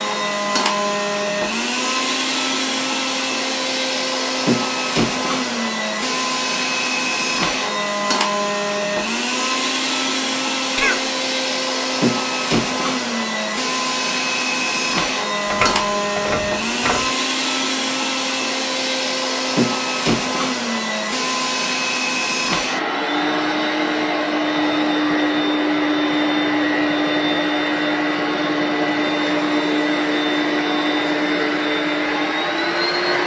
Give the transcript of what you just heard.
(no speech)